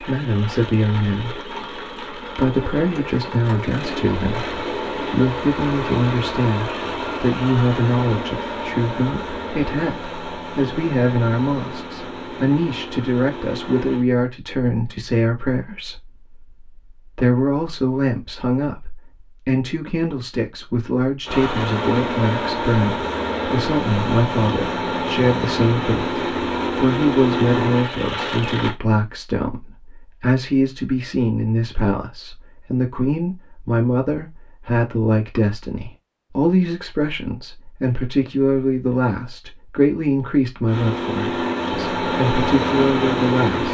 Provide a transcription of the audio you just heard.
"Madam," said the young man, "by the prayer you just now addressed to him, you have given me to understand that you have a knowledge of the true God." "It hath, as we have in our mosques a niche to direct us whither we are to turn to say our prayers. There were also lamps hung up, and 2 candlesticks with large tapers of white wax burning. The Sultan, my father, shared the same fate, for he was metamorphosed into the black stone, as he is to be seen in this palace, and the Queen, my mother, had the like destiny." All these expressions, and particularly the last, greatly increased my love for him, and particularly the last